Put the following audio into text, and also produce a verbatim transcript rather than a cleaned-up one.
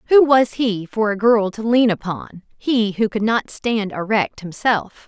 Who was he for a girl to lean upon, he who could not stand erect himself?